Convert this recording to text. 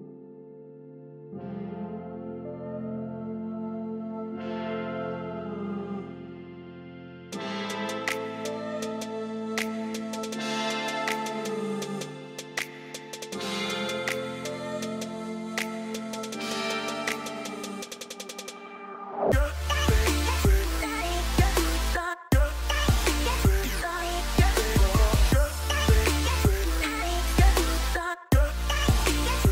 (no speech)